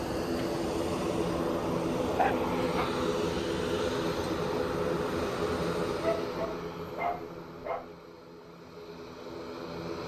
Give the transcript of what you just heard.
(no speech)